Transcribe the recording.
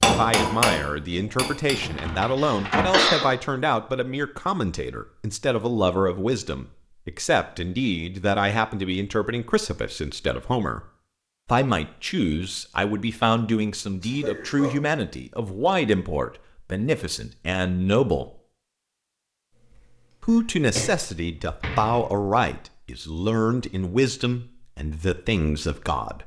I admire the interpretation, and that alone, what else have I turned out but a mere commentator, instead of a lover of wisdom? Except, indeed, that I happen to be interpreting Chrysippus instead of Homer. If I might choose, I would be found doing some deed of true humanity, of wide import, beneficent and noble. Who to necessity doth bow aright is learned in wisdom and the things of God.